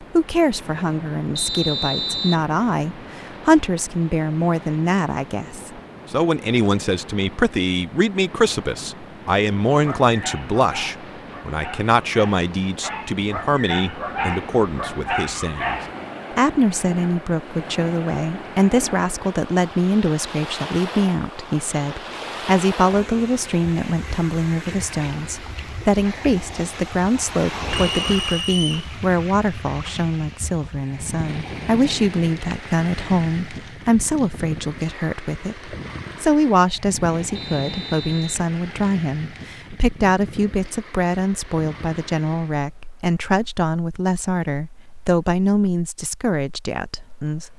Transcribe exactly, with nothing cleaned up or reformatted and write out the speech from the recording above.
Who cares for hunger and mosquito bites? Not I. Hunters can bear more than that, I guess. So when anyone says to me, "Prithee, read me Chrysippus," I am more inclined to blush when I cannot show my deeds to be in harmony and accordance with his sayings. Abner said any brook would show the way, and this rascal that led me into a scrape shall lead me out, he said, as he followed the little stream that went tumbling over the stones, that increased as the ground sloped toward the deep ravine, where a waterfall shone like silver in the sun. I wish you'd leave that gun at home. I'm so afraid you'll get hurt with it. So he washed as well as he could, hoping the sun would dry him, picked out a few bits of bread unspoiled by the general wreck, and trudged on with less ardor, though by no means discouraged yet.